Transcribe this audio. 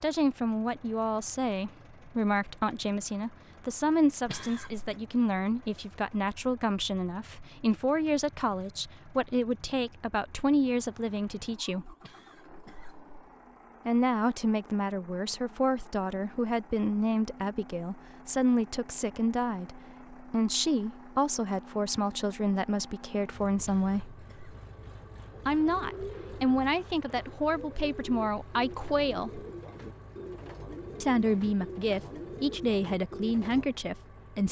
Judging from what you all say, remarked Aunt Jamesina, the sum and substance is that you can learn, if you've got natural gumption enough, in 4 years at college, what it would take about 20 years of living to teach you. And now, to make the matter worse, her 4th daughter, who had been named Abigail, suddenly took sick and died. And she also had 4 small children that must be cared for in some way. I'm not. And when I think of that horrible paper tomorrow, I quail. Alexander B. McGiff each day had a clean handkerchief